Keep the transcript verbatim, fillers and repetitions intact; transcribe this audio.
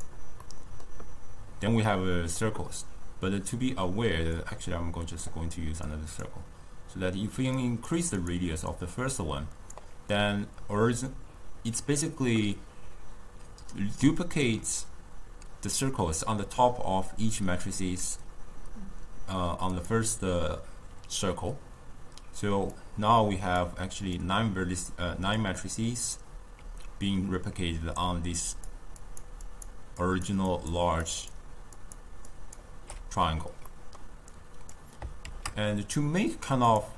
Then we have uh, circles, but uh, to be aware, actually I'm going just going to use another circle, so that if we increase the radius of the first one, then origin it's basically duplicates the circles on the top of each matrices uh, on the first uh, circle. So now we have actually nine vertices, uh, nine matrices being replicated on this original large triangle. And to make kind of